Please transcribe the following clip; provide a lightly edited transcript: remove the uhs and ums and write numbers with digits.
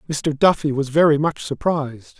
Mr. Duffy was very much surprised.